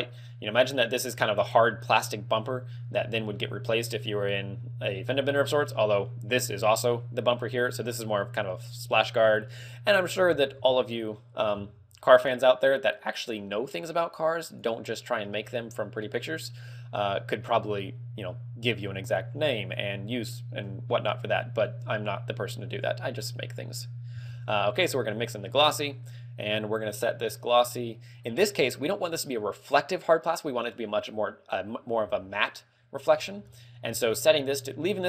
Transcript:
Imagine that this is kind of a hard plastic bumper that then would get replaced if you were in a fender bender of sorts, although this is also the bumper here, so this is more of kind of a splash guard. And I'm sure that all of you car fans out there that actually know things about cars, don't just try and make them from pretty pictures, could probably give you an exact name and use and whatnot for that, but I'm not the person to do that. I just make things. Okay, so we're going to mix in the glossy, and we're going to set this glossy. In this case, we don't want this to be a reflective hard plastic. We want it to be much more of a matte reflection. And so setting this to leaving this